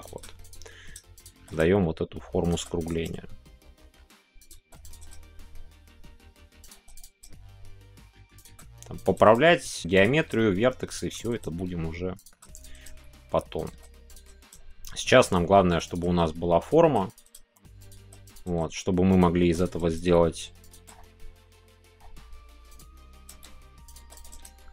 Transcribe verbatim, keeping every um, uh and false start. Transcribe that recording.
Вот. Даем вот эту форму скругления. Там, поправлять геометрию, вертексы, все это будем уже потом. Сейчас нам главное, чтобы у нас была форма. Вот, чтобы мы могли из этого сделать